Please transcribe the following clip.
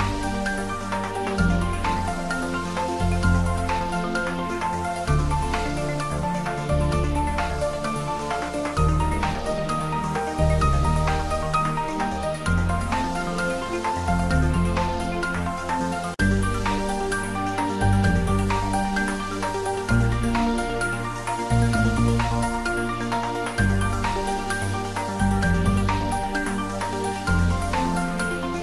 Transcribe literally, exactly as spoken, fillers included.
(no speech)